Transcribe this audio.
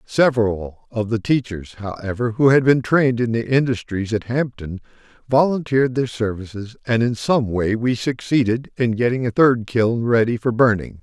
Several of the teachers, however, who had been trained in the industries at Hampton, volunteered their services, and in some way we succeeded in getting a third kiln ready for burning.